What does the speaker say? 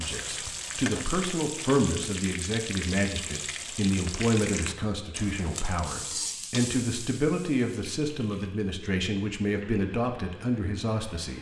to the personal firmness of the executive magistrate in the employment of his constitutional powers, and to the stability of the system of administration which may have been adopted under his auspices.